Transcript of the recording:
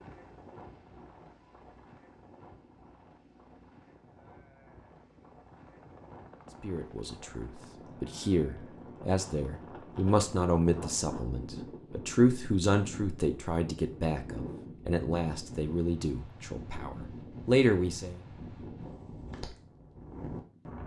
Spirit was a truth, but here, as there, we must not omit the supplement. A truth whose untruth they tried to get back of, and at last they really do control power. Later we say...